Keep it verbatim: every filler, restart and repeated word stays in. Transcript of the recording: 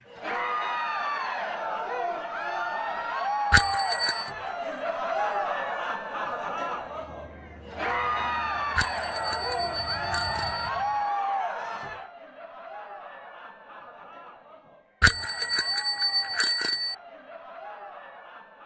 (no speech)